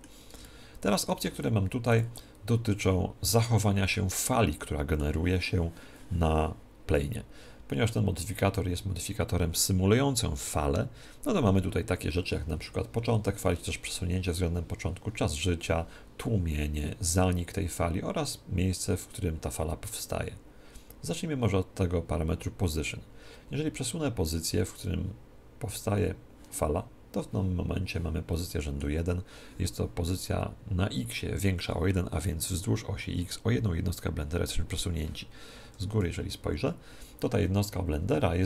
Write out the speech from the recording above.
Teraz opcje, które mam tutaj, dotyczą zachowania się fali, która generuje się na plane'ie. Ponieważ ten modyfikator jest modyfikatorem symulującym falę, no to mamy tutaj takie rzeczy jak na przykład początek fali, czy też przesunięcie względem początku, czas życia, tłumienie, zanik tej fali oraz miejsce, w którym ta fala powstaje. Zacznijmy może od tego parametru position. Jeżeli przesunę pozycję, w którym powstaje fala, to w tym momencie mamy pozycję rzędu 1. Jest to pozycja na x-ie większa o 1, a więc wzdłuż osi x o 1 jednostkę blendera jesteśmy przesunięci. Z góry, jeżeli spojrzę, to ta jednostka blendera jest